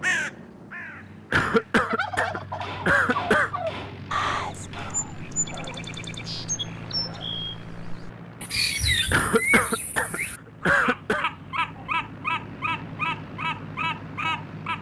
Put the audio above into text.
(no speech)